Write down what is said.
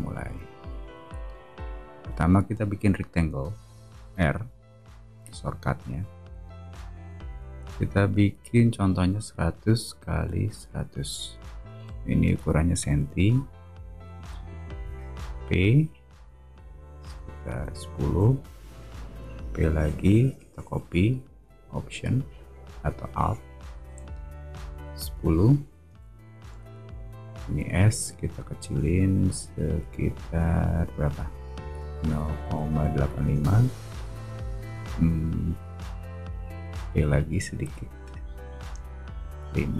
mulai. Pertama kita bikin rectangle R shortcutnya, kita bikin contohnya 100 kali 100. Ini ukurannya senti, P sekitar 10, P lagi kita copy, option atau alt 10. Ini S kita kecilin sekitar berapa, 0,85. P lagi sedikit 5.